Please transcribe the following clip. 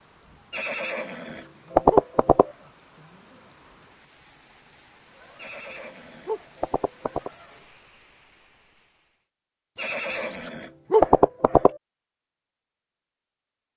(no speech)